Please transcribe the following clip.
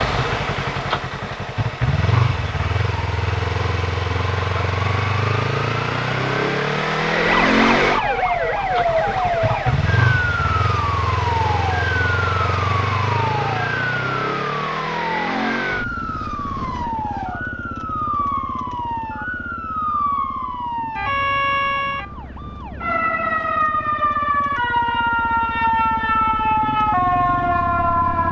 (no speech)